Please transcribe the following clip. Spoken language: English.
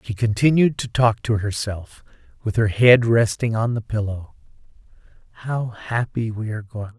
She continued to talk to herself, with her head resting on the pillow. "How happy we are going.